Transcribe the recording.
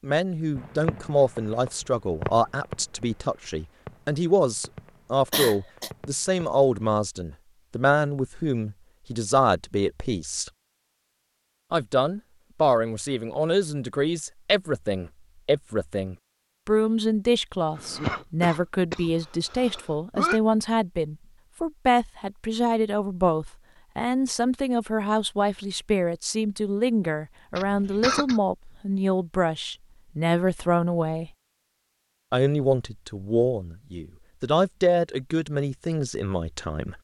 Men who don't come off in life's struggle are apt to be touchy, and he was, after all, the same old Marsden, the man with whom he desired to be at peace. "I've done, barring receiving honours and degrees, everything. Brooms and dishcloths never could be as distasteful as they once had been, for Beth had presided over both, and something of her housewifely spirit seemed to linger around the little mop and the old brush, never thrown away. "I only wanted to warn you that I've dared a good many things in my time.